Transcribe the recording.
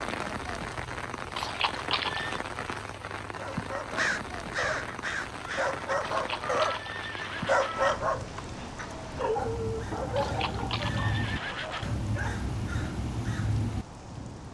(no speech)